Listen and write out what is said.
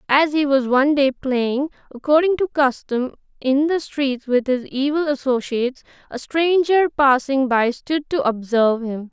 As he was one day playing, according to custom, in the streets with his evil associates, a stranger passing by stood to observe him.